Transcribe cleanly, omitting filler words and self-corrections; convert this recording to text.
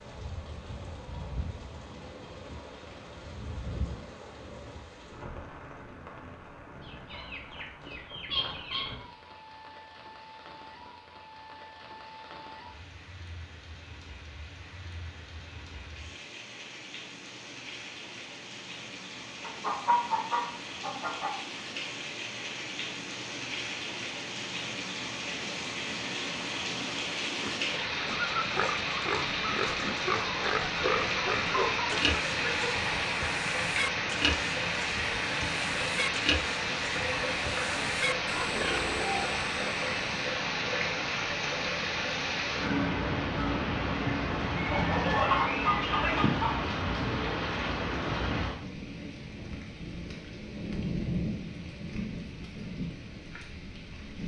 (no speech)